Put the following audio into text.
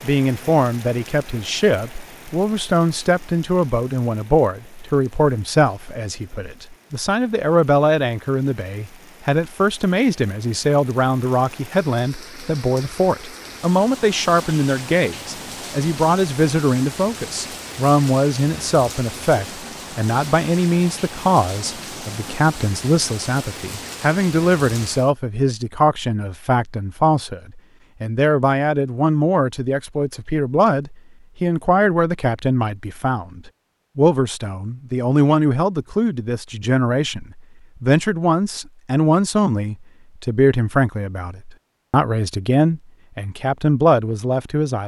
Being informed that he kept his ship, Wolverstone stepped into a boat and went aboard, to report himself, as he put it. The sight of the Arabella at anchor in the bay had at first amazed him as he sailed round the rocky headland that bore the fort. A moment they sharpened in their gaze, as he brought his visitor into focus. Rum was in itself an effect, and not by any means the cause of the captain's listless apathy. Having delivered himself of his decoction of fact and falsehood, and thereby added one more to the exploits of Peter Blood, he inquired where the captain might be found. Wolverstone, the only one who held the clue to this degeneration, ventured once, and once only, to beard him frankly about it. Not raised again, and Captain Blood was left to his island.